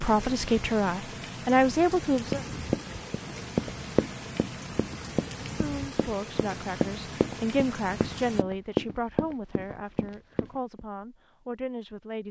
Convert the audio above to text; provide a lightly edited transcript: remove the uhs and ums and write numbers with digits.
Prophet escaped her eye, and I was able to observe forks, nutcrackers, and gimcracks generally that she brought home with her after her calls upon, or dinners with ladies